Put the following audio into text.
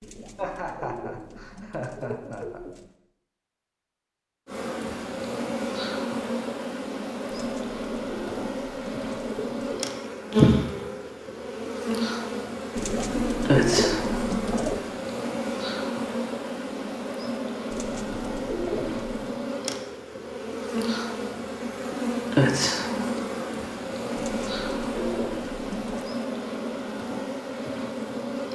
Evet. Evet.